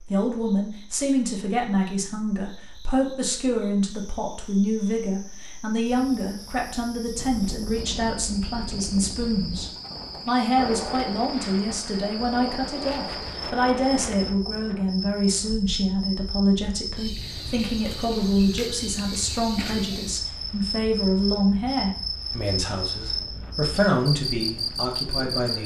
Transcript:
The old woman, seeming to forget Maggie's hunger, poked the skewer into the pot with new vigour, and the younger crept under the tent and reached out some platters and spoons. My hair was quite long till yesterday, when I cut it off, but I dare say it will grow again very soon, she added apologetically, thinking it probable the gypsies had a strong prejudice in favour of long hair. Men's houses were found to be occupied by